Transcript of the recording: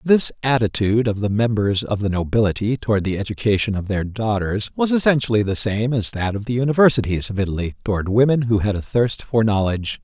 This attitude of the members of the nobility toward the education of their daughters was essentially the same as that of the universities of Italy toward women who had a thirst for knowledge.